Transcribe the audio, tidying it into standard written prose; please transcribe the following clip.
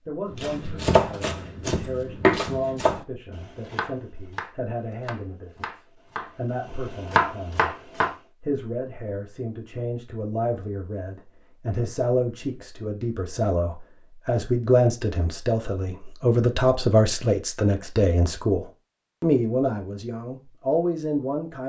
There was one person, however, who cherished a strong suspicion that the Centipedes had had a hand in the business, and that person was Conrad. His red hair seemed to change to a livelier red, and his sallow cheeks to a deeper sallow, as we glanced at him stealthily over the tops of our slates the next day in school. Me, when I was young, always in one kind